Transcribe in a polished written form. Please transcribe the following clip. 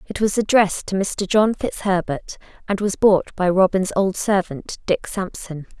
It was addressed to Mr. John Fitzherbert and was bought by Robin's old servant, Dick Sampson.